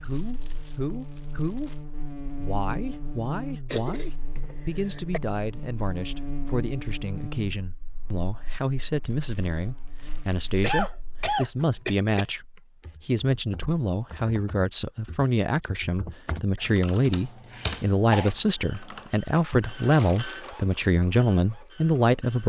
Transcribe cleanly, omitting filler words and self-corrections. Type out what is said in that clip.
Who? Who? Who? Why? Why? Why? Begins to be dyed and varnished for the interesting occasion. How he said to Mrs. Veneering, "Anastasia, this must be a match." He has mentioned to Twemlow how he regards Sophronia Akersham, the mature young lady, in the light of a sister, and Alfred Lammle, the mature young gentleman, in the light of a brother.